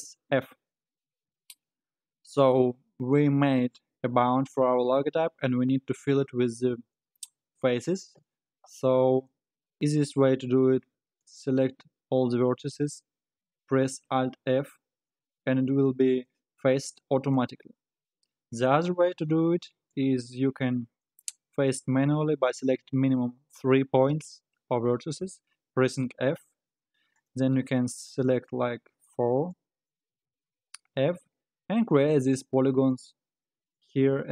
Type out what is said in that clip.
F. So we made a bound for our logotype and we need to fill it with the faces. So easiest way to do it, select all the vertices, press Alt F, and it will be faced automatically. The other way to do it is you can face manually by selecting minimum 3 points or vertices, pressing F. Then you can select like 4, F, and create these polygons here